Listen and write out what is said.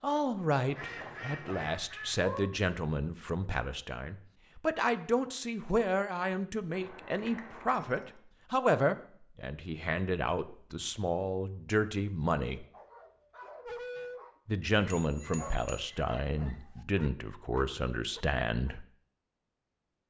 "All right," at last said the gentleman from Palestine, "but I don't see where I am to make any profit. However," and he handed out the small, dirty money. The gentleman from Palestine didn't, of course, understand.